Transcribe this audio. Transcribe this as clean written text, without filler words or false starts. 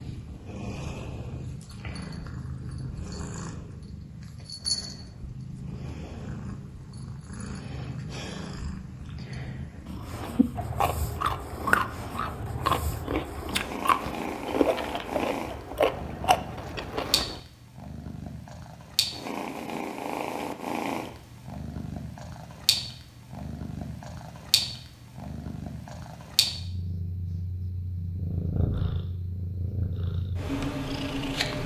(no speech)